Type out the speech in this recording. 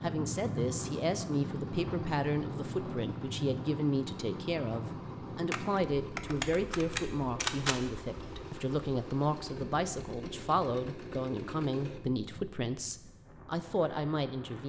Having said this, he asked me for the paper pattern of the footprint which he had given me to take care of, and applied it to a very clear footmark behind the thicket. After looking at the marks of the bicycle which followed, going and coming, the neat footprints, I thought I might intervene.